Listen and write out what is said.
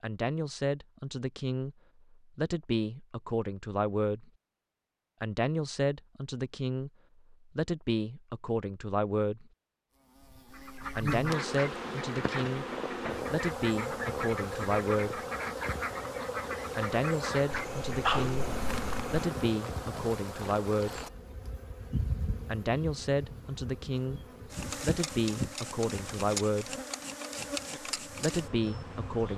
And Daniel said unto the king, Let it be according to thy word. And Daniel said unto the king, Let it be according to thy word. And Daniel said unto the king, Let it be according to thy word. And Daniel said unto the king, Let it be according to thy word. And Daniel said unto the king, Let it be according to thy word. Let it be according